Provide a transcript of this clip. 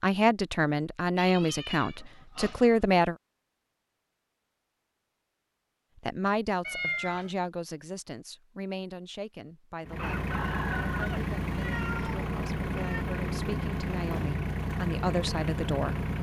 I had determined, on Naomi's account, to clear the matter, that my doubts of John Giago's existence remained unshaken by the letter. Speaking to Naomi on the other side of the door.